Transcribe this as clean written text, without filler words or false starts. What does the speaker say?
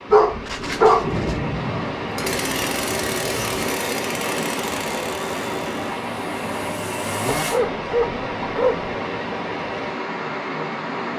(no speech)